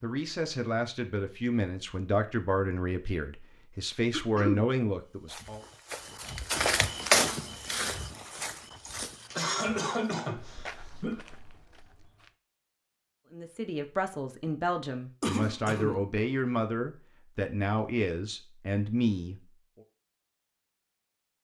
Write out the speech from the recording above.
The recess had lasted but a few minutes when Dr. Barden reappeared. His face wore a knowing look that was all... In the city of Brussels, in Belgium. You must either obey your mother, that now is, and me,